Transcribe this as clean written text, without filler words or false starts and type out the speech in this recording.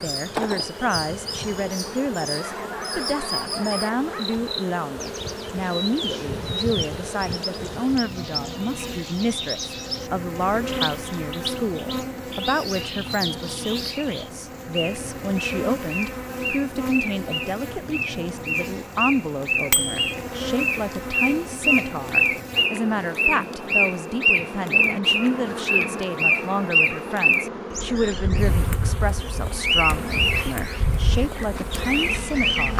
There, to her surprise, she read in clear letters, Fidessa, Madame du Launy. Now immediately, Julia decided that the owner of the dog must be the mistress of the large house near the school, about which her friends were so curious. This, when she opened, proved to contain a delicately chased little envelope opener, shaped like a tiny scimitar. As a matter of fact, Belle was deeply offended, and she knew that if she had stayed much longer with her friends, she would have been driven to express herself strongly. Shaped like a tiny scimitar.